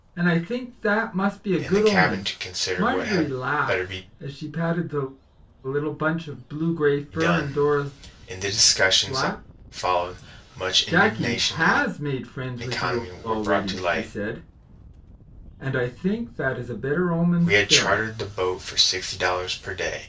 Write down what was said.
And I think that must be a good cabin to consider. Marjorie laughed as she patted the little bunch of blue-gray fur in Dora's In the discussions that followed, much indignation has made friends with you were brought to light. She said. And I think that is a better omen. We had chartered the boat for $60 per day.